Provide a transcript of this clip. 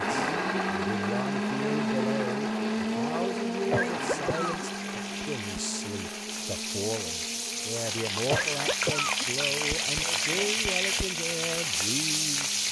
In one field below, 1,000 years of silence and twin sleep have fallen, where the immortal accents blow and still eloquent air breathes